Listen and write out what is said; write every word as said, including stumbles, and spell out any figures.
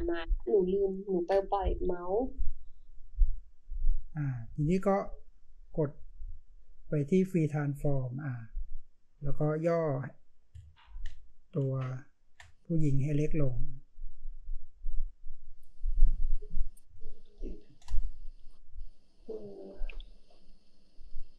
มาหนูลืมหนูไปปล่อยเมาส์อ่าทีนี้ก็กดไปที่ Free Transform อ่าแล้วก็ย่อตัวผู้หญิงให้เล็กลง